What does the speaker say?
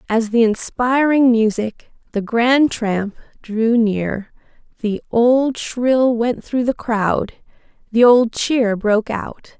As the inspiring music, the grand tramp, drew near, the old shrill went through the crowd, the old cheer broke out.